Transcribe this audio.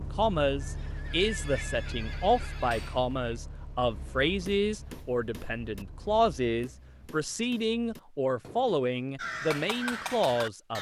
commas is the setting off by commas of phrases or dependent clauses preceding or following the main clause of